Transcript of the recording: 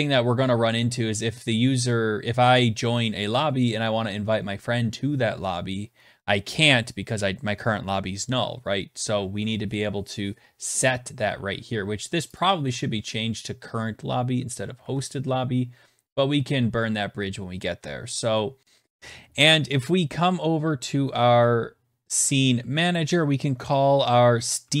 that we're going to run into is if I join a lobby and I want to invite my friend to that lobby, I can't because my current lobby is null, right? So we need to be able to set that right here, which this probably should be changed to current lobby instead of hosted lobby, but we can burn that bridge when we get there. So, and if we come over to our scene manager, we can call our Steam